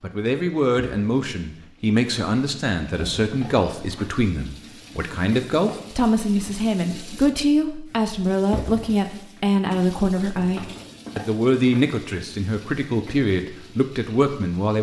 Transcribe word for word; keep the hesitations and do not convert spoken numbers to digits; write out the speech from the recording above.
But with every word and motion, he makes her understand that a certain gulf is between them. What kind of gulf? Thomas and Missus Hammond. Good to you? Asked Marilla, looking at Anne out of the corner of her eye. The worthy Nicotrist, in her critical period, looked at workmen while they